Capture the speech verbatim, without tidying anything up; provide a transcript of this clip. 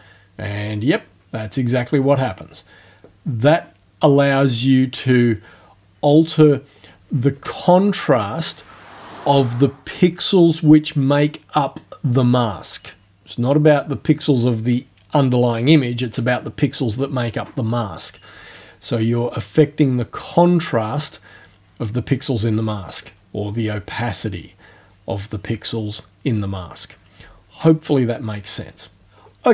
And yep, that's exactly what happens. That allows you to alter the contrast of the pixels which make up the mask. It's not about the pixels of the underlying image, it's about the pixels that make up the mask. So you're affecting the contrast of the pixels in the mask, or the opacity of the pixels in the mask. Hopefully that makes sense.